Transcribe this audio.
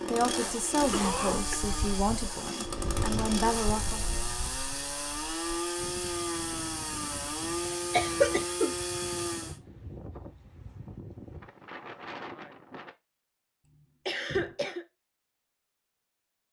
They offered to sell him a horse if he wanted one, and when Bellerophon...